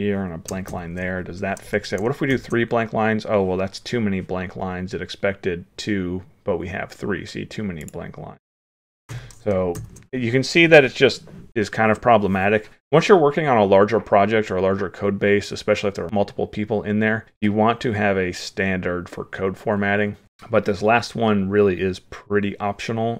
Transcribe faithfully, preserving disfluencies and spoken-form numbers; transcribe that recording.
here and a blank line there. Does that fix it? What if we do three blank lines? Oh, well, that's too many blank lines. It expected two, but we have three. See, too many blank lines. So you can see that it just is kind of problematic. Once you're working on a larger project or a larger code base, especially if there are multiple people in there, you want to have a standard for code formatting. But this last one really is pretty optional.